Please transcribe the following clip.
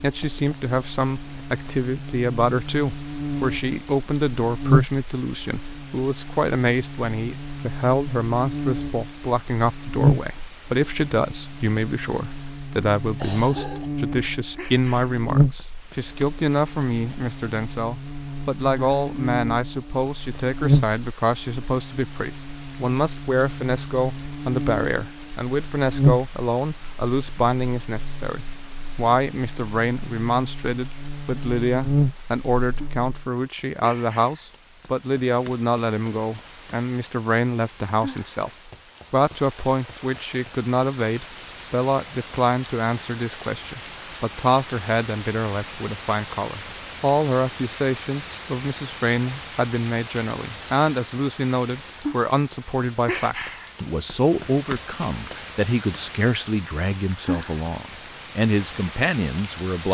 Yet she seemed to have some activity about her too, for she opened the door personally to Lucian, who was quite amazed when he beheld her monstrous bulk blocking up the doorway. But if she does, you may be sure that I will be most judicious in my remarks. She's guilty enough for me, Mr. Denzil, but like all men I suppose you take her side because she's supposed to be pretty. One must wear finnesko on the barrier, and with finnesko alone a loose binding is necessary. Why, Mr. Vrain remonstrated with Lydia and ordered Count Ferrucci out of the house, but Lydia would not let him go, and Mr. Vrain left the house himself. Brought to a point which she could not evade, Bella declined to answer this question, but tossed her head and bit her lip with a fine color. All her accusations of Mrs. Vrain had been made generally, and, as Lucy noted, were unsupported by fact. He was so overcome that he could scarcely drag himself along, and his companions were obliged